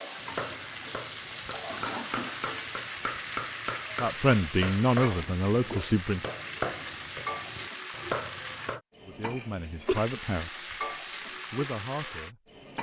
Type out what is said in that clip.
That friend being none other than a local superintendent with the old man in his private house, with a harker